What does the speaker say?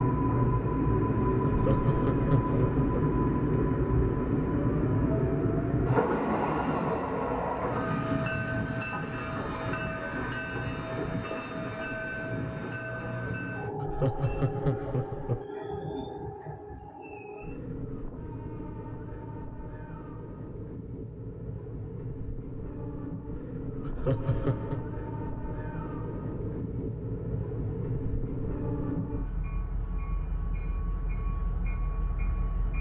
(no speech)